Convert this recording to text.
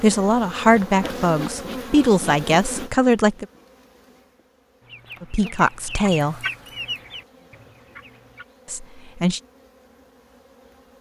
There's a lot of hard-backed bugs. Beetles, I guess, colored like the peacock's tail. And